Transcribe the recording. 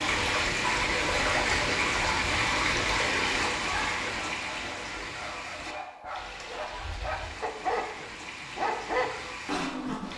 (no speech)